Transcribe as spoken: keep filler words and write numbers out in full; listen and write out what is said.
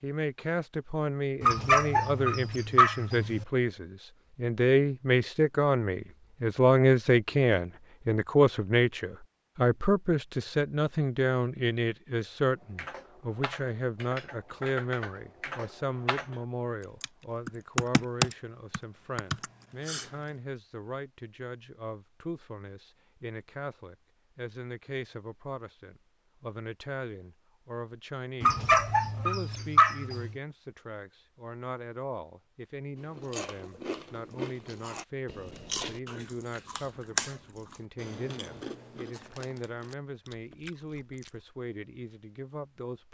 He may cast upon me as many other imputations as he pleases, and they may stick on me as long as they can in the course of nature. I purpose to set nothing down in it as certain, of which I have not a clear memory, or some written memorial, or the corroboration of some friend. Mankind has the right to judge of truthfulness in a Catholic, as in the case of a Protestant, of an Italian, or of a Chinese. They will speak either against the tracts or not at all, if any number of them not only do not favor, but even do not suffer the principles contained in them. It is plain that our members may easily be persuaded either to give up those